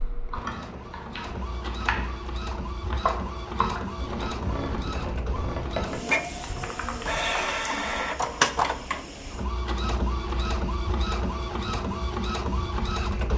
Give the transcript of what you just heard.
(no speech)